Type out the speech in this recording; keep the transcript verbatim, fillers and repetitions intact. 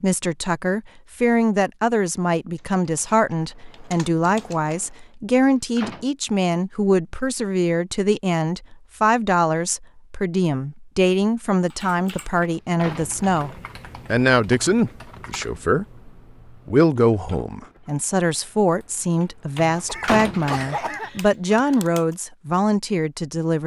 Mister Tucker, fearing that others might become disheartened and do likewise, guaranteed each man who would persevere to the end five dollars per diem, dating from the time the party entered the snow. And now, Dixon, the chauffeur, we'll go home. And Sutter's Fort seemed a vast quagmire, but John Rhodes volunteered to deliver